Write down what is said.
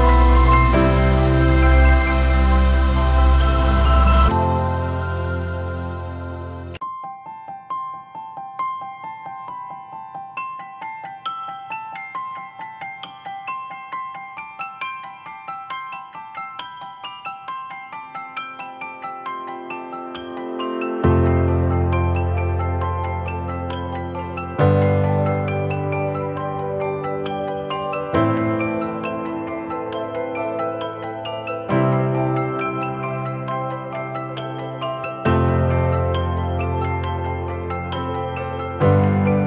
(no speech)